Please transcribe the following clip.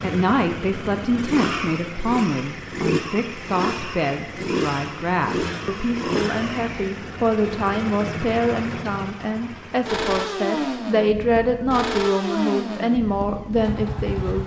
At night they slept in tents made of palm leaves, on thick, soft beds of dried grass. They were peaceful and happy, for the time was fair and calm, and, as the folk said, they dreaded not the Roman hosts any more than if they rode